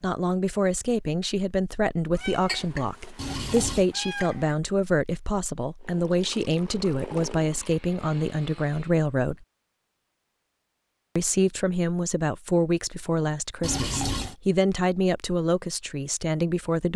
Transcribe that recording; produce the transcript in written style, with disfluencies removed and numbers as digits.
Not long before escaping, she had been threatened with the auction block. This fate she felt bound to avert if possible, and the way she aimed to do it was by escaping on the Underground Railroad. Received from him was about 4 weeks before last Christmas. He then tied me up to a locust tree standing before the